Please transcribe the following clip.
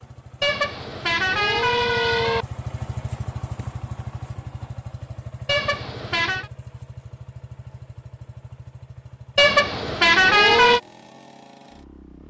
(no speech)